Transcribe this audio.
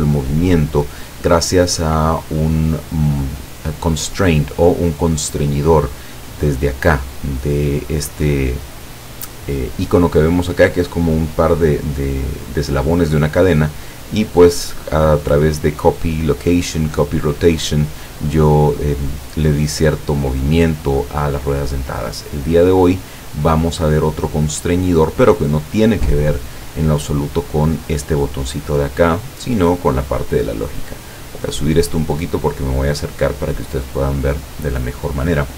el movimiento gracias a un constraint o un constreñidor desde acá de este icono que vemos acá, que es como un par de eslabones de una cadena, y pues a través de copy location, copy rotation, yo le di cierto movimiento a las ruedas dentadas. El día de hoy vamos a ver otro constreñidor, pero que no tiene que ver en lo absoluto con este botoncito de acá, sino con la parte de la lógica. Voy a subir esto un poquito porque me voy a acercar para que ustedes puedan ver de la mejor manera.